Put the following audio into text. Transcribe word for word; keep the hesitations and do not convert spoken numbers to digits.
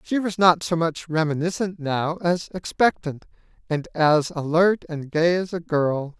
She was not so much reminiscent now as expectant, and as alert and gay as a girl